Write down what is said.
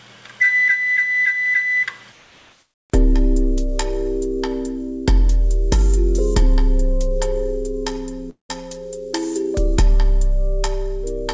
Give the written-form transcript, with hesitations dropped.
(no speech)